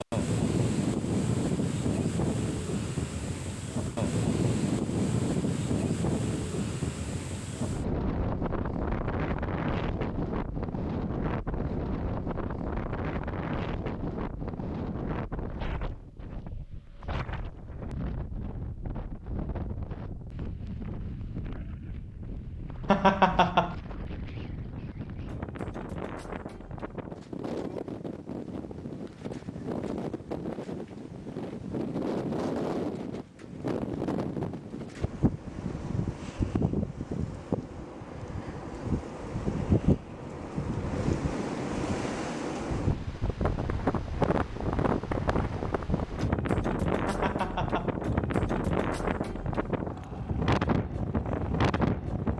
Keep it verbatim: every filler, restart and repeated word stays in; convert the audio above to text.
(no speech)